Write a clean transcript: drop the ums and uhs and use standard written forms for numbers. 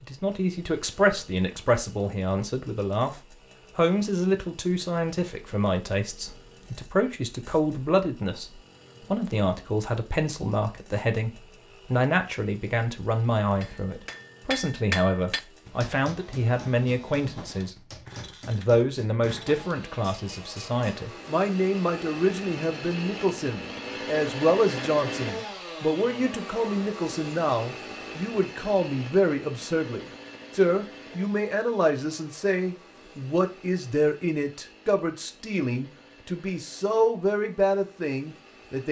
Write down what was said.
"It is not easy to express the inexpressible," he answered, with a laugh. "Holmes is a little too scientific for my tastes. It approaches to cold bloodedness. One of the articles had a pencil mark at the heading, and I naturally began to run my eye through it. Presently, however, I found that he had many acquaintances, and those in the most different classes of society. My name might originally have been Nicholson, as well as Johnson, but were you to call me Nicholson now, you would call me very absurdly. Sir, you may analyze this and say, what is there in it, covered stealing, to be so very bad a thing that they